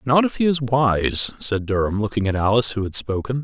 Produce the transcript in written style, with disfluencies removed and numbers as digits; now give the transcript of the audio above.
"Not if he is wise," said Durham, looking at Alice, who had spoken.